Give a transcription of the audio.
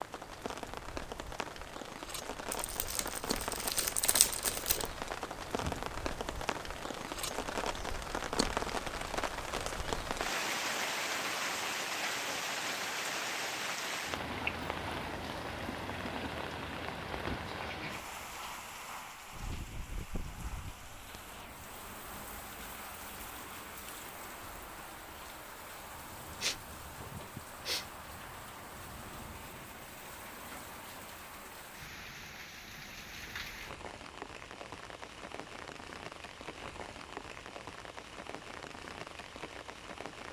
(no speech)